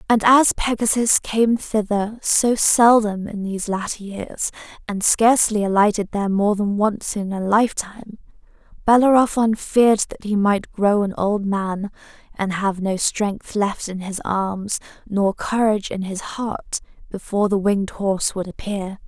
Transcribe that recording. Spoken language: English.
And as Pegasus came thither so seldom in these latter years, and scarcely alighted there more than once in a lifetime, Bellerophon feared that he might grow an old man, and have no strength left in his arms, nor courage in his heart, before the winged horse would appear.